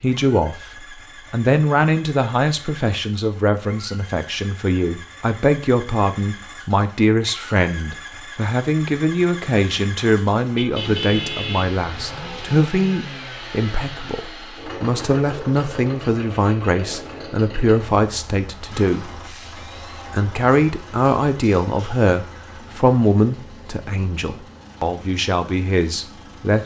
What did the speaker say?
he drew off, and then ran into the highest professions of reverence and affection for you. I beg your pardon, my dearest friend, for having given you occasion to remind me of the date of my last. To have been impeccable, must have left nothing for the divine grace and a purified state to do, and carried our ideal of her from woman to angel. You shall be his. Let